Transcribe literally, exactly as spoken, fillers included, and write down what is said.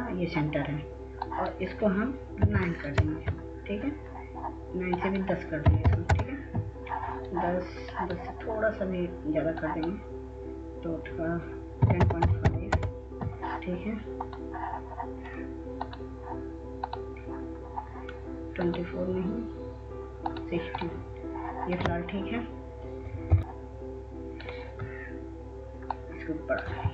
ये सेंटर है और इसको हम नाइन कर देंगे, ठीक है। नाइन से भी दस कर देंगे इसको, ठीक है। दस दस से थोड़ा सा भी ज़्यादा कर देंगे तो थोड़ा टेन पॉइंट फाइव, ठीक है। ट्वेंटी फोर नहीं, सिक्सटी, ये फिलहाल ठीक है। इसको बढ़ा